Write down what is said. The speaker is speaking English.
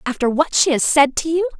After what she has said to you?